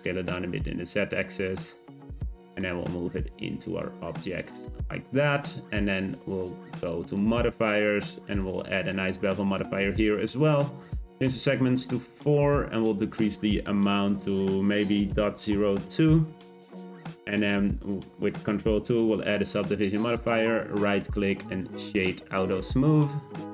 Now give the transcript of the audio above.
scale it down a bit in the z-axis, and then we'll move it into our object like that. And then we'll go to modifiers, and we'll add a nice bevel modifier here as well. Change the segments to 4, and we'll decrease the amount to maybe 0.02. And then with Control 2, we'll add a subdivision modifier, right click and shade auto smooth.